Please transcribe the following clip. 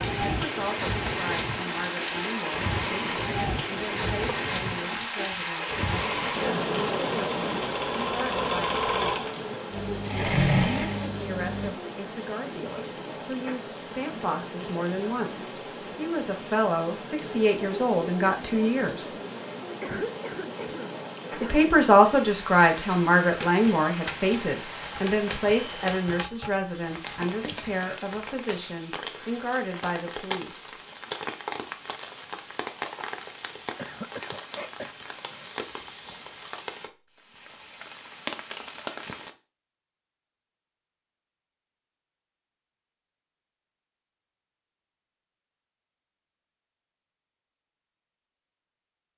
This was also described in Margaret Memoir, the arrest of a cigar dealer who used stamp boxes more than once. He was a fellow, 68 years old, and got 2 years. The papers also described how Margaret Langmore had fainted and been placed at a nurse's residence under the care of a physician and guarded by the police.